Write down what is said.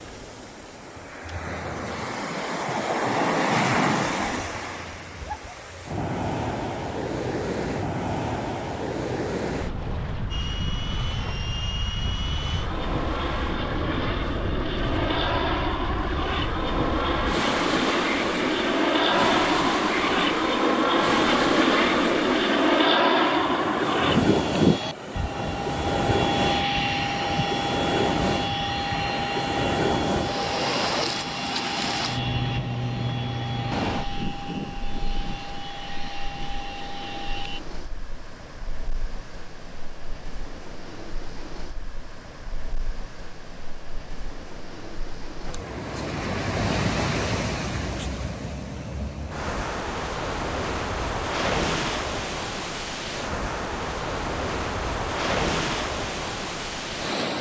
(no speech)